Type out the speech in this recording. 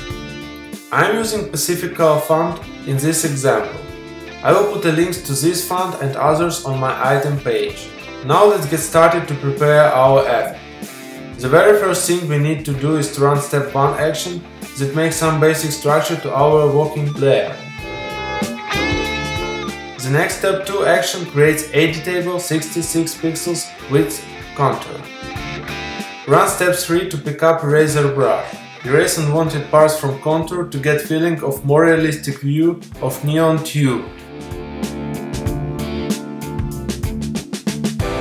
I'm using Pacifica font in this example. I will put the links to this font and others on my item page. Now let's get started to prepare our effect. The very first thing we need to do is to run step 1 action that makes some basic structure to our working layer. The next step 2 action creates editable 66 pixels width contour. Run step 3 to pick up eraser brush. Erase unwanted parts from contour to get feeling of more realistic view of neon tube.